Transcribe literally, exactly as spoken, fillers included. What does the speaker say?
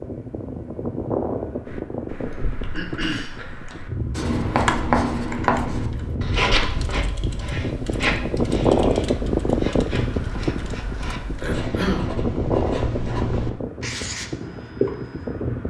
(no speech)